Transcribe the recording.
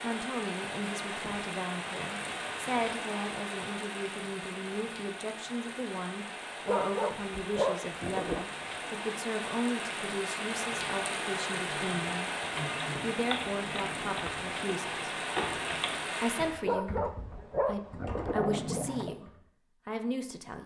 Montoni, in his reply to Valancourt, said that, as the interview could neither remove the objections of the one, or overcome the wishes of the other, it would serve only to produce useless altercation between them. He therefore thought proper to refuse it. "I sent for you. I wish to see you. I have news to tell